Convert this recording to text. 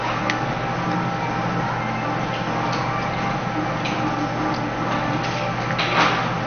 (no speech)